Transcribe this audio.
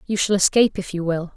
You shall escape if you will.